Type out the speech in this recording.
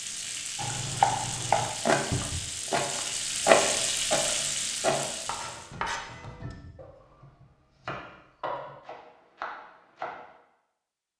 (no speech)